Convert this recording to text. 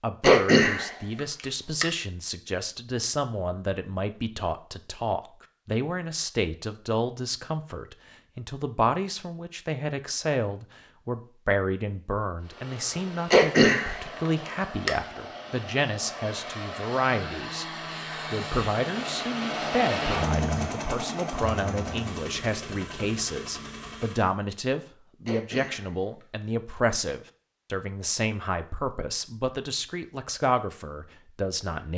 A bird whose thievish disposition suggested to someone that it might be taught to talk. They were in a state of dull discomfort until the bodies from which they had exhaled were buried and burned, and they seemed not to have been particularly happy after. The genus has two varieties, good providers and bad providers. The personal pronoun in English has three cases: the dominative, the objectionable, and the oppressive, serving the same high purpose, but the discreet lexicographer does not name